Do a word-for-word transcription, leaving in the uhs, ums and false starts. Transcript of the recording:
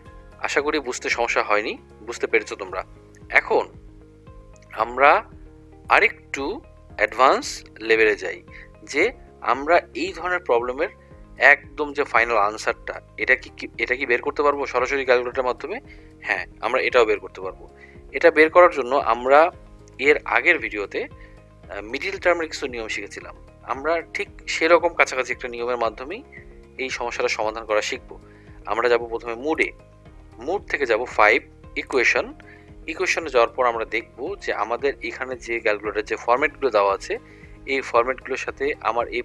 আশা করি বুঝতে সমস্যা হয়নি, বুঝতে পেরেছো তোমরা। এখন আমরা আরেকটু অ্যাডভান্স লেভেলে যাই, যে আমরা এই ধরনের প্রবলেমের একদম যে ফাইনাল আনসারটা এটা কি এটা কি বের করতে পারবো সরাসরি ক্যালকুলেটরের মাধ্যমে? হ্যাঁ, আমরা এটাও বের করতে পারবো। এটা বের করার জন্য আমরা এর আগের ভিডিওতে মিডিল টার্মের কিছু নিয়ম শিখেছিলাম। আমরা ঠিক সেরকম কাছাকাছি একটা নিয়মের মাধ্যমেই এই সমস্যাটা সমাধান করা শিখবো। আমরা যাব প্রথমে মুডে, মুড থেকে যাব ফাইভ ইকুয়েশন। ইকুয়েশনে যাওয়ার পর আমরা দেখব যে আমাদের এখানে যে ক্যালকুলেটর যে ফরম্যাটগুলো দেওয়া আছে এই ফরম্যাটগুলোর সাথে আমার এই